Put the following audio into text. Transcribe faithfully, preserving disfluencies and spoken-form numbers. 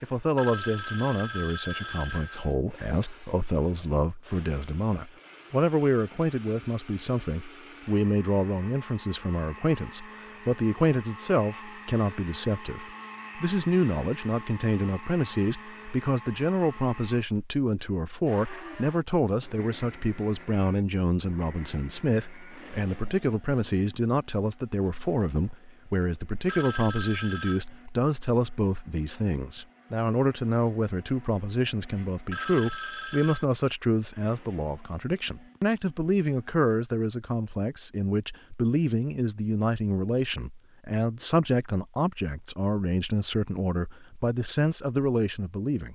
If Othello loves Desdemona, there is such a complex whole as Othello's love for Desdemona. Whatever we are acquainted with must be something. We may draw wrong inferences from our acquaintance, but the acquaintance itself cannot be deceptive. This is new knowledge not contained in our premises, because the general proposition two and two are four never told us there were such people as Brown and Jones and Robinson and Smith, and the particular premises do not tell us that there were four of them, whereas the particular proposition deduced does tell us both these things. Now, in order to know whether two propositions can both be true, we must know such truths as the law of contradiction. When an act of believing occurs, there is a complex in which believing is the uniting relation, and subject and objects are arranged in a certain order by the sense of the relation of believing.